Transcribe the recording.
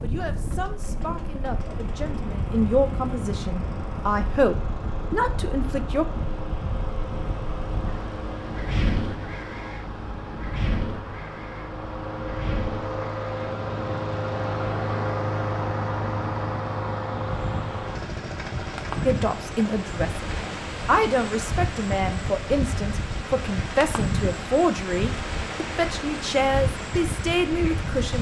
but you have some spark enough of a gentleman in your composition, I hope, not to inflict your... dots in addressing. I don't respect a man, for instance, for confessing to a forgery. They fetched me chairs, they stayed me with cushions.